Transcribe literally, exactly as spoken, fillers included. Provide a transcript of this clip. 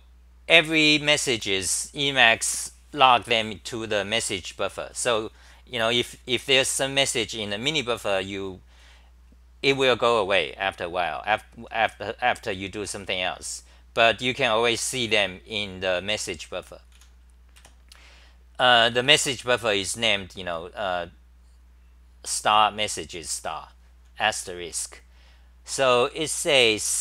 every messages Emacs log them to the message buffer. So you know, if if there's some message in the mini buffer, you it will go away after a while, after after after you do something else. But you can always see them in the message buffer. Uh, the message buffer is named, you know, uh, star messages star asterisk. So it says